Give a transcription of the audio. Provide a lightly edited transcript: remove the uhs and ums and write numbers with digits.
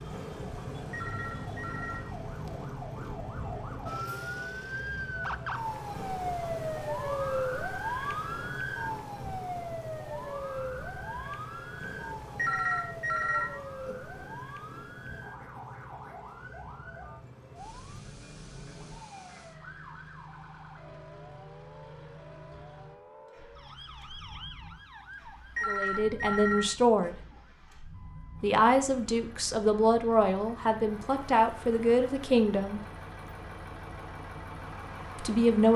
And then restored. The eyes of dukes of the blood royal have been plucked out for the good of the kingdom, to be of no